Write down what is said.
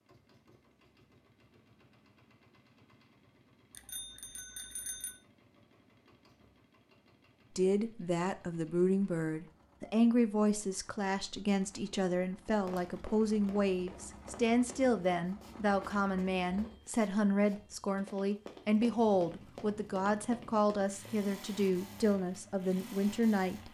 Did that of the brooding bird. The angry voices clashed against each other and fell like opposing waves. "Stand still, then, thou common man," said Hunred scornfully, "and behold what the gods have called us hither to do. Stillness of the winter night